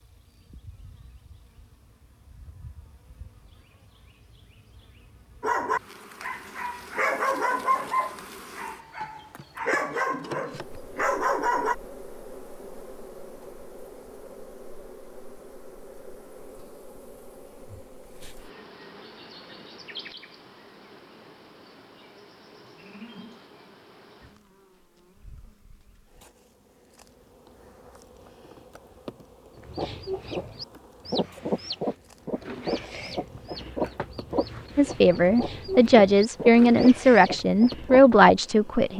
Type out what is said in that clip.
His favor, the judges, fearing an insurrection, were obliged to acquit him.